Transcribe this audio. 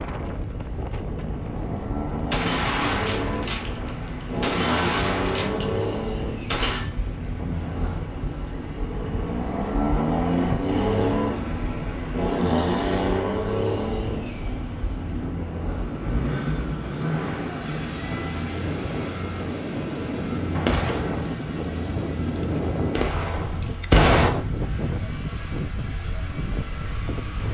(no speech)